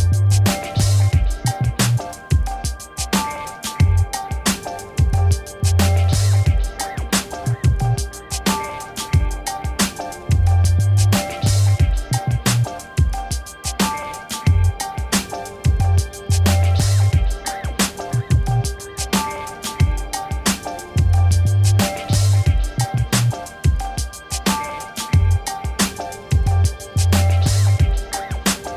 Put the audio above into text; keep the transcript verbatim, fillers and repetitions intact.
(no speech)